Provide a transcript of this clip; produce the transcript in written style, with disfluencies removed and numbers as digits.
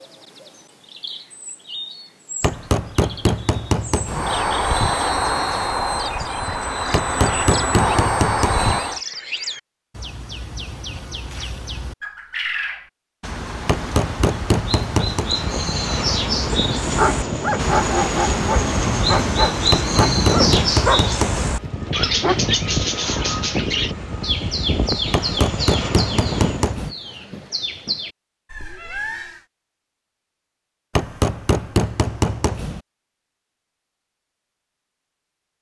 (no speech)